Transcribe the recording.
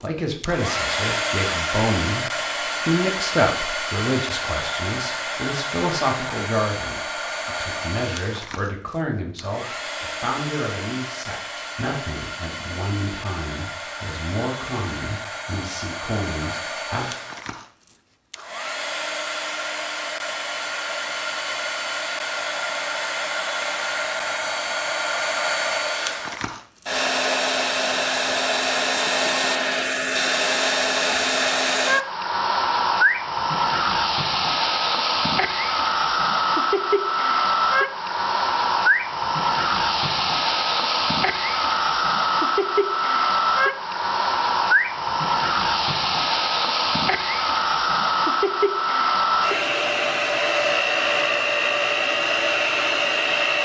Like his predecessor, Jacob Boehme, he mixed up religious questions with philosophical jargon and took measures for declaring himself the founder of a new sect. Nothing at one time was more common than to see coins